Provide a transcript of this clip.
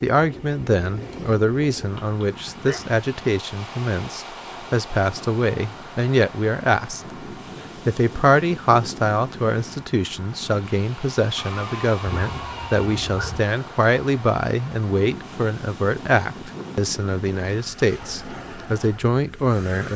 The argument, then, or the reason on which this agitation commenced, has passed away, and yet we are asked, if a party hostile to our institutions shall gain possession of the government, that we shall stand quietly by and wait for an overt act, as a citizen of the United States, as a joint owner of